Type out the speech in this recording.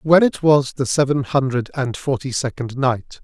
When it was the 742nd night,